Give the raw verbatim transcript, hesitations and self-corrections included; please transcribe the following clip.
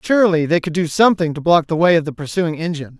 Surely they could do something to block the way of the pursuing engine.